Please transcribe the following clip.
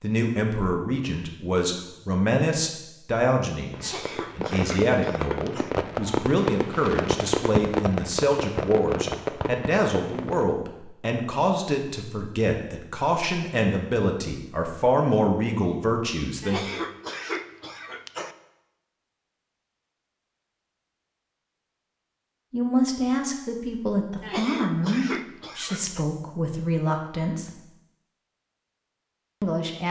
The new emperor regent was Romanus Diogenes, an Asiatic noble whose brilliant courage displayed in the Seljuk Wars had dazzled the world and caused it to forget that caution and ability are far more regal virtues than You must ask the people at the farm, she spoke with reluctance. English